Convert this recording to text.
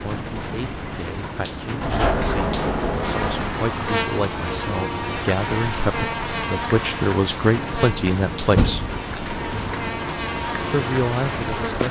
for the 8th day I came to the same place, as white people like myself gather in pepper, of which there was great plenty in that place. I realized that it was